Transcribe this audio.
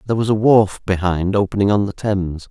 There was a wharf behind opening on the Thames.